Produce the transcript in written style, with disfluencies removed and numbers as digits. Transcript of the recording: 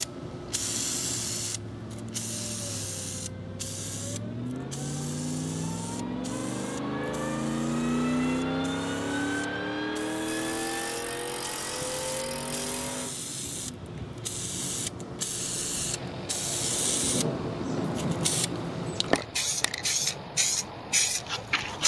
(no speech)